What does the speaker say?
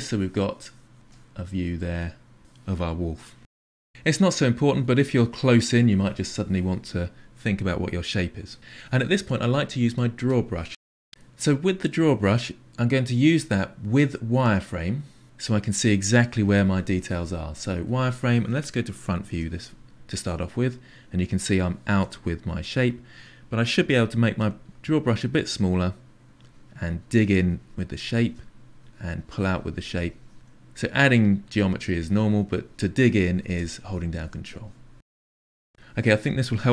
So we've got a view there of our wolf. It's not so important, but if you're close in, you might just suddenly want to think about what your shape is. And at this point, I like to use my draw brush. So with the draw brush, I'm going to use that with wireframe so I can see exactly where my details are. So wireframe, and let's go to front view this to start off with, and you can see I'm out with my shape, but I should be able to make my draw brush a bit smaller and dig in with the shape and pull out with the shape. So adding geometry is normal, but to dig in is holding down Control. Okay, I think this will help